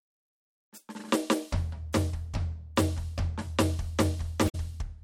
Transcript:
(no speech)